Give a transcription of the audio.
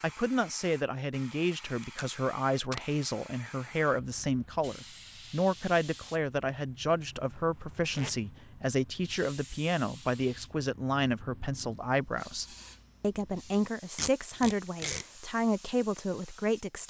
I could not say that I had engaged her because her eyes were hazel and her hair of the same color, nor could I declare that I had judged of her proficiency as a teacher of the piano by the exquisite line of her penciled eyebrows. Make up an anchor of 6 hundredweight, tying a cable to it with great dexterity.